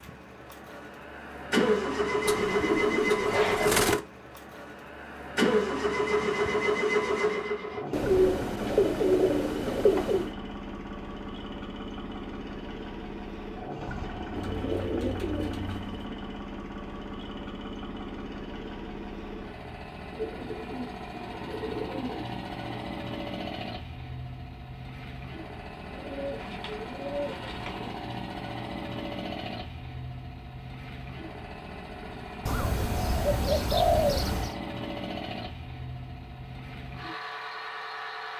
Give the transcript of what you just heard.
(no speech)